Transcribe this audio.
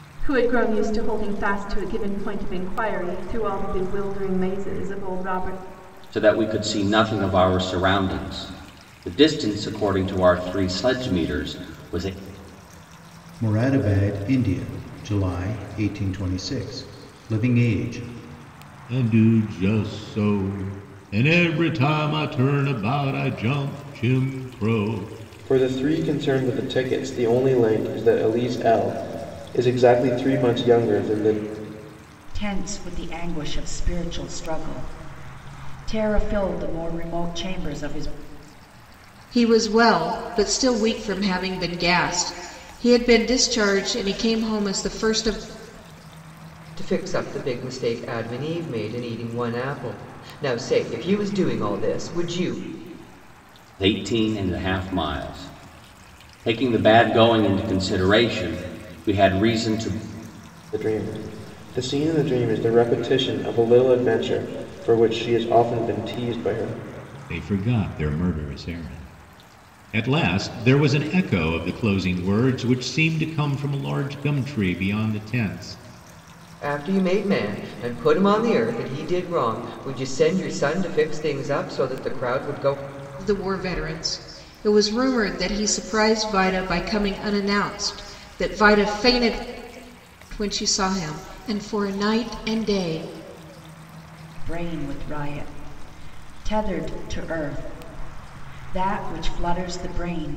who had grown used to holding fast to a given point of inquiry through all the bewildering mazes of old Robert. So that we could see nothing of our surroundings. The distance, according to our 3 sledge meters, was Moradabad, India, July 1826. Living age. I do just so, and every time I turn about I jump Jim Crow. For the 3 concerned with the tickets, the only link is that Elise L. is exactly 3 months younger than the... Tense with the anguish of spiritual struggle, terror filled the more remote chambers of his... He was well, but still weak from having been gassed. He had been discharged, and he came home as the first of... To fix up the big mistake Adam and Eve made in eating 1 apple. Now say, if you was doing all this, would you? 18.5 miles. Taking the bad going into consideration, we had reason to... The dreamer. The scene in the dream is the repetition of a little adventure for which she has often been teased by her. They forgot their murderous errand. At last, there was an echo of the closing words which seemed to come from a large gum tree beyond the tents. After you made man and put him on the earth and he did wrong, would you send your son to fix things up so that the crowd would go... The war veterans. It was rumored that he surprised Vida by coming unannounced, that Vida fainted when she saw him, and for a night and day... Brain with riot, tethered to earth, that which flutters the brain